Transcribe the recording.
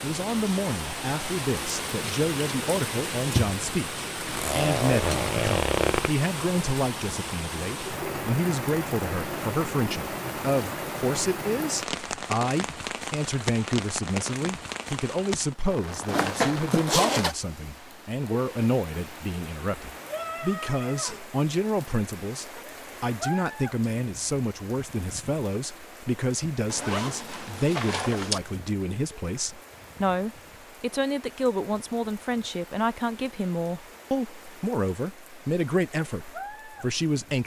It was on the morning after this that Joe read the article on John's speech and met him. He had grown to like Josephine of late, and he was grateful to her for her friendship. Of course it is, answered Vancouver submissively. He could only suppose that the two had been talking of something, and were annoyed at being interrupted. Because, on general principles, I do not think a man is so much worse than his fellows because he does things they would very likely do in his place. No, it's only that Gilbert wants more than friendship, and I can't give him more. Oh, moreover, made a great effort, for she was anxious